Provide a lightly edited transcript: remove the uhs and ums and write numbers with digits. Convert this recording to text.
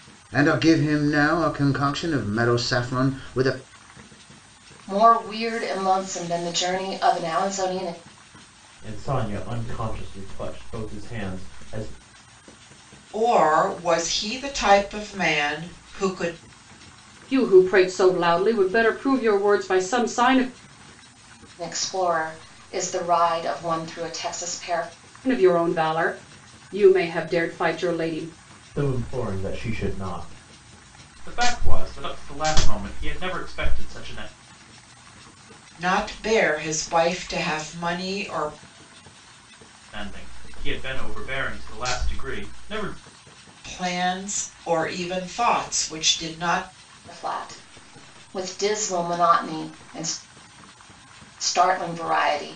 And I'll give him now a concoction of meadow saffron with a... More weird and lonesome than the journey of an Amazonian... And Sonia unconsciously clutched both his hands as... Or was he the type of man who could... You who prate so loudly would better prove your words by some sign of... An explorer is the ride of one through a Texas pear... Of your own valor, you may have dared fight your lady... Though imploring that she should not. The fact was that up to the last moment he had never expected such an... Not bear his wife to have money or... Ending. He had been overbearing to the last degree, never... Plans or even thoughts which did not... Flat. With dismal monotony and startling variety.